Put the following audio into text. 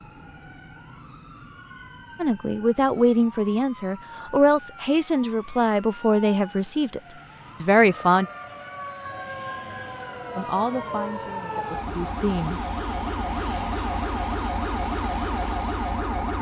ironically, without waiting for the answer, or else hasten to reply before they have received it. Very fond and all the fine things that were to be seen.